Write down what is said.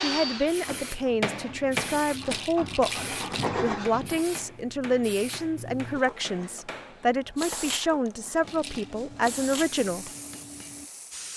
He had been at the pains to transcribe the whole book, with blottings, interlineations, and corrections, that it might be shown to several people as an original.